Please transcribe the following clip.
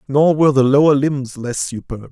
nor were the lower limbs less superb.